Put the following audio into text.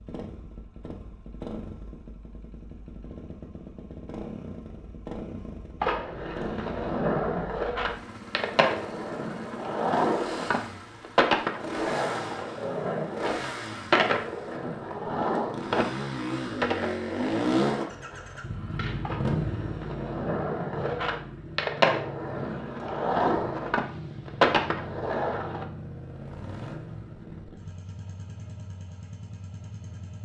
(no speech)